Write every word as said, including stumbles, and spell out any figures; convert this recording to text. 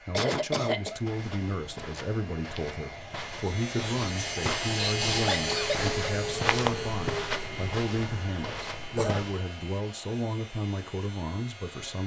Now all the child was too old to be nursed, as everybody told her, for he could run, say, two yards away, and could have Sora by, by holding to handles. Would I would have dwelled so long upon my coat of arms, but for some